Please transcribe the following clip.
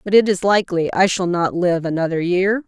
but it is likely I shall not live another year.